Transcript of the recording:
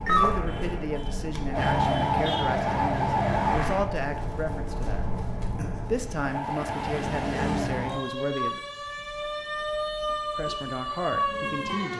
knew the rapidity of decision and action that characterized his leaders, and resolved to act with reference to that. This time, the Musketeers had an adversary who was worthy of it. Pressed Murdoch hard, he continued to